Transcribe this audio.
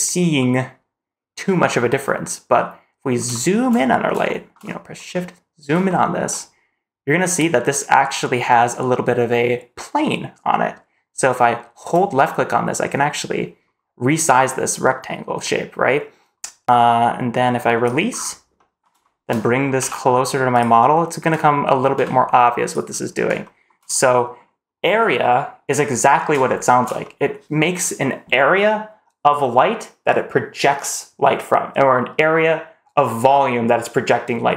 seeing too much of a difference. But if we zoom in on our light, press Shift, zoom in on this, you're going to see that this actually has a little bit of a plane on it. So if I hold left click on this, I can actually resize this rectangle shape, right? And then if I release, then bring this closer to my model, it's going to come a little bit more obvious what this is doing. So area is exactly what it sounds like. It makes an area of a light that it projects light from, or an area of volume that it's projecting light